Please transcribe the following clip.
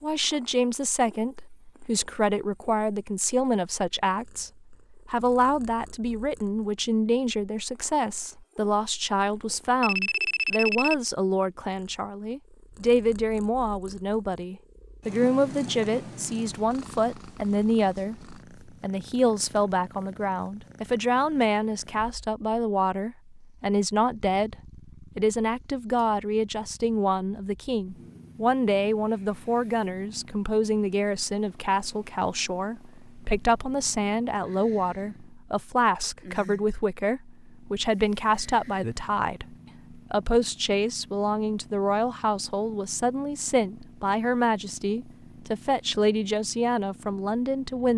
Why should James II, whose credit required the concealment of such acts, have allowed that to be written which endangered their success? The lost child was found. There was a Lord Clancharlie. David Dirry Moir was nobody. The groom of the gibbet seized one foot and then the other, and the heels fell back on the ground. If a drowned man is cast up by the water, and is not dead, it is an act of God readjusting one of the king. One day, one of the 4 gunners composing the garrison of Castle Calshor picked up on the sand at low water a flask covered with wicker, which had been cast up by the tide. A post-chaise belonging to the royal household was suddenly sent by Her Majesty to fetch Lady Josiana from London to Windsor.